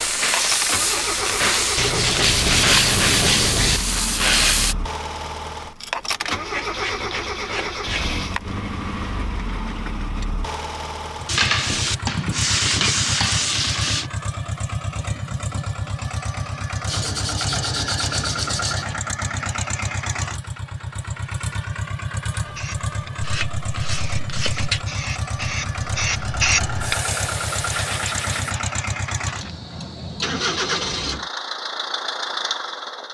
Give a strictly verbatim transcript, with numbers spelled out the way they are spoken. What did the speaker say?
(no speech)